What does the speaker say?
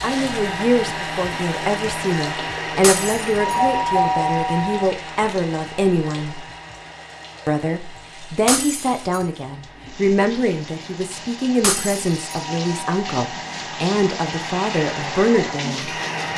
I knew her years before he had ever seen her, and have loved her a great deal better than he will ever love anyone. Brother, then he sat down again, remembering that he was speaking in the presence of Lily's uncle and of the father of Bernard Dale.